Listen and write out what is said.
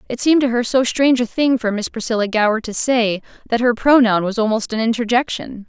It seemed to her so strange a thing for Miss Priscilla Gower to say that her pronoun was almost an interjection.